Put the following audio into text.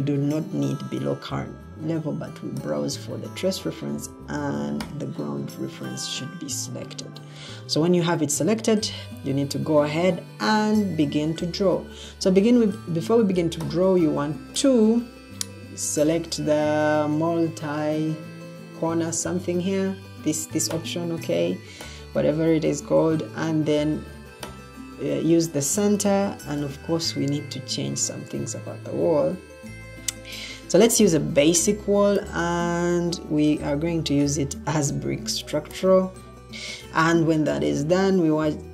Do not need below current level, but we browse for the trace reference and the ground reference should be selected. So when you have it selected, you need to go ahead and begin to draw. So before we begin to draw, you want to select the multi-corner something here, this option, okay, whatever it is called, and then use the center, and of course we need to change some things about the wall. So let's use a basic wall, and we are going to use it as brick structural. And when that is done, we want